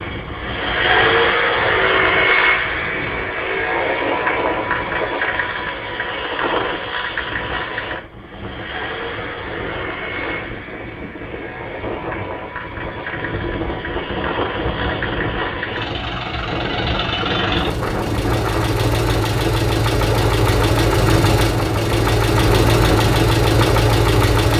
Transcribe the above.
(no speech)